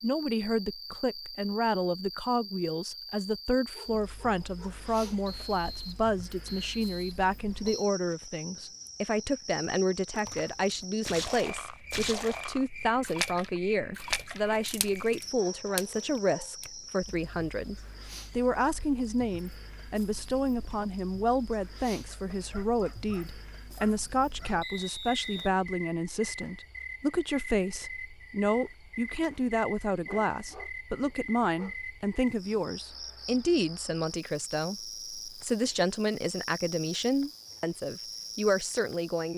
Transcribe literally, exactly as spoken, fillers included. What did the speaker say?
Nobody heard the click and rattle of the cogwheels as the third-floor front of the Frogmore Flats buzzed its machinery back into the order of things. If I took them and were detected, I should lose my place, which is worth two thousand francs a year, so that I should be a great fool to run such a risk for three hundred. They were asking his name and bestowing upon him well-bred thanks for his heroic deed, and the Scotch cap was especially babbling and insistent. Look at your face. No, you can't do that without a glass, but look at mine, and think of yours. Indeed, said Monte Cristo. So this gentleman is an academician? Pensive. You are certainly going